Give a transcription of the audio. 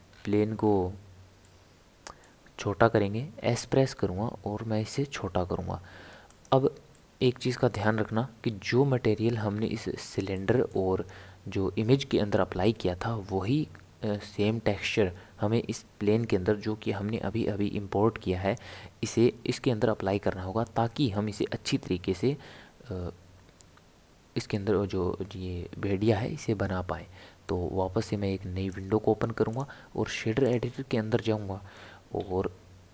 Plane को छोटा करेंगे, एस प्रेस करूँगा और मैं इसे छोटा करूँगा। अब एक चीज़ का ध्यान रखना कि जो मटेरियल हमने इस सिलेंडर और जो इमेज के अंदर अप्लाई किया था वही सेम टेक्सचर हमें इस प्लेन के अंदर, जो कि हमने अभी अभी इंपोर्ट किया है, इसे इसके अंदर अप्लाई करना होगा, ताकि हम इसे अच्छी तरीके से इसके अंदर जो ये भेड़िया है इसे बना पाएँ। तो वापस से मैं एक नई विंडो को ओपन करूँगा और शेडर एडिटर के अंदर जाऊँगा और